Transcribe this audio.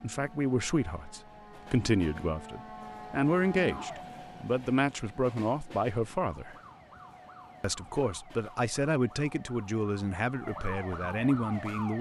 In fact, we were sweethearts," continued Grafton, "and were engaged. But the match was broken off by her father." "Of course, but I said I would take it to a jeweler's and have it repaired without anyone being the